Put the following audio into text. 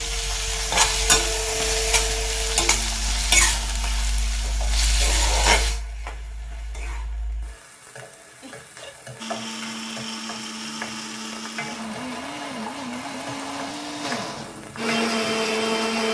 (no speech)